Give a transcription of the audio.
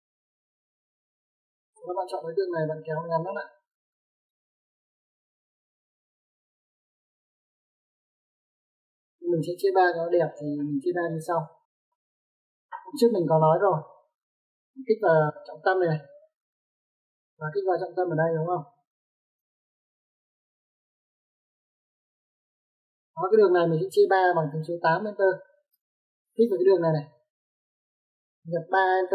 Nếu bạn chọn đối tượng này, bạn kéo ngắn nó lại. Mình sẽ chia ba cho nó đẹp thì mình chia ba như sau. Hôm trước mình có nói rồi, kích vào trọng tâm này và kích vào trọng tâm ở đây, đúng không? Đó, cái đường này mình sẽ chia 3 bằng phím số 8 enter. Kích vào cái đường này này, nhập 3 enter.